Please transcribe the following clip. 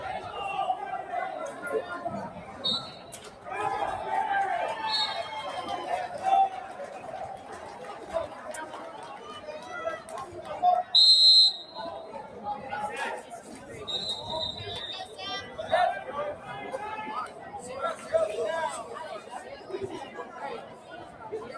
(no speech)